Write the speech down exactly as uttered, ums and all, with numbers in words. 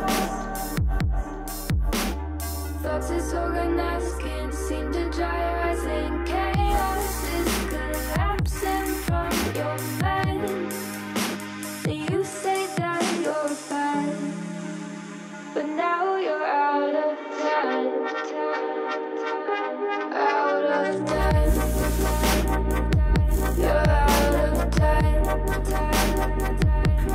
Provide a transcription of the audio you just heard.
Thoughts disorganized, can't seem to dry your eyes, and chaos is collapsing from your mind. And you say that you're fine, but now you're out of time, out of time. You're out of time.